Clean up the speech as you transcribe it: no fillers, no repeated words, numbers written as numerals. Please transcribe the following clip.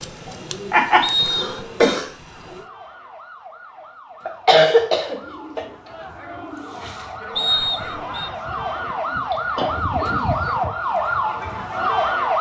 (no speech)